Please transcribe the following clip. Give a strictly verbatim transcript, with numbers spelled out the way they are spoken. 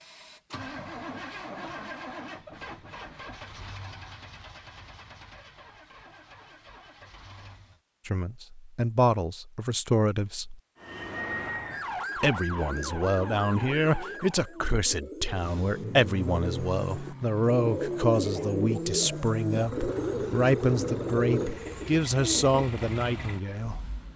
Instruments and bottles of restoratives. Everyone is well down here. It's a cursed town where everyone is well. The rogue causes the wheat to spring up, ripens the grape, gives her song to the nightingale.